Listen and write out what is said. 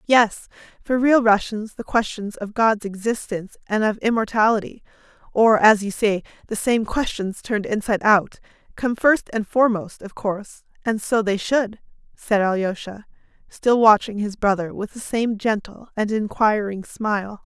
Yes, for real Russians, the questions of God's existence and of immortality, or, as you say, the same questions turned inside out, come first and foremost, of course, and so they should, said Alyosha, still watching his brother with the same gentle and inquiring smile.